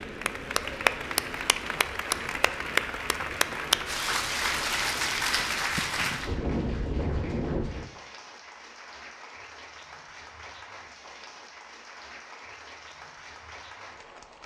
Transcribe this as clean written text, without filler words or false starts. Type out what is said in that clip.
(no speech)